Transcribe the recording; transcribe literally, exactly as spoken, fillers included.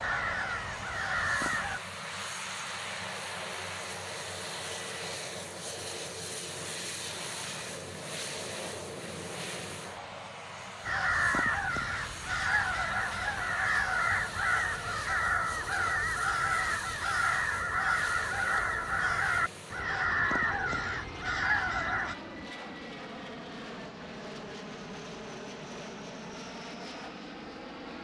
(no speech)